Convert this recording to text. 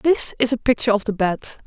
This is a picture of the bed.